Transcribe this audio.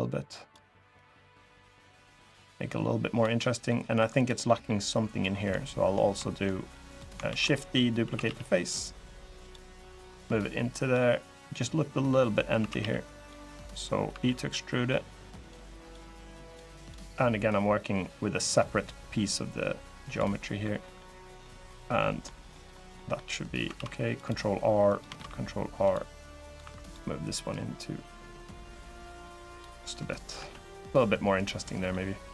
bit. Make it a little bit more interesting, and I think it's lacking something in here, so I'll also do Shift D, duplicate the face, move it into there. Just looked a little bit empty here, so E to extrude it. And again, I'm working with a separate piece of the geometry here, and that should be okay. Control R, move this one into just a little bit more interesting there maybe.